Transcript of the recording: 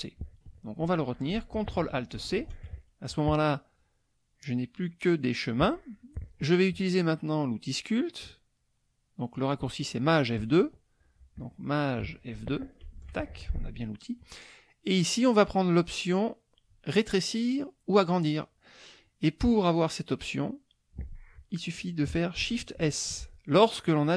C. Donc on va le retenir, CTRL-ALT-C. À ce moment-là, je n'ai plus que des chemins. Je vais utiliser maintenant l'outil Sculpt. Donc le raccourci c'est Maj F2. Donc Maj F2. Tac, on a bien l'outil. Et ici, on va prendre l'option rétrécir ou agrandir. Et pour avoir cette option, il suffit de faire Shift S lorsque l'on a